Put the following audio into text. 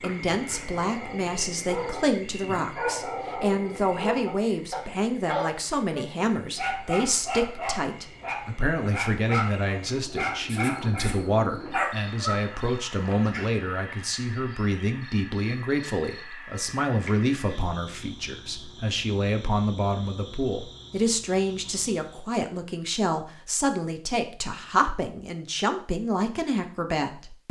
in dense black masses they cling to the rocks, and though heavy waves bang them like so many hammers, they stick tight. Apparently forgetting that I existed, she leaped into the water, and as I approached a moment later, I could see her breathing deeply and gratefully, a smile of relief upon her features, as she lay upon the bottom of the pool. It is strange to see a quiet-looking shell suddenly take to hopping and jumping like an acrobat.